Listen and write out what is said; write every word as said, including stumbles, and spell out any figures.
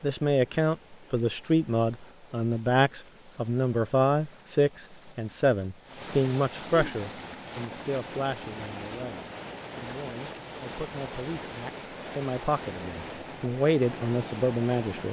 This may account for the street mud on the backs of number five, six, and seven being much fresher and still flashing on the way. In the morning, I put my police act in my pocket again and waited on the suburban magistrate.